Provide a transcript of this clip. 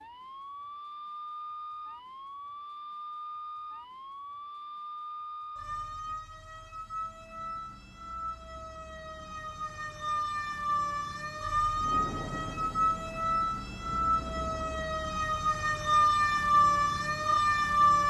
(no speech)